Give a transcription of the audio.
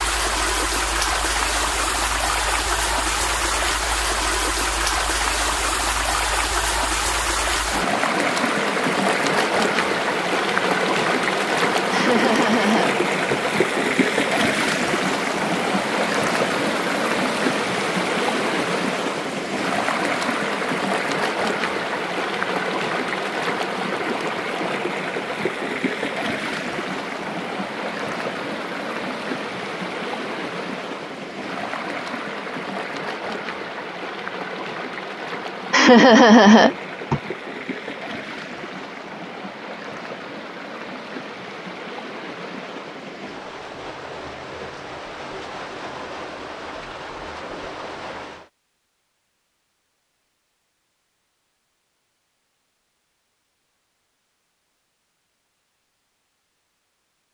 (no speech)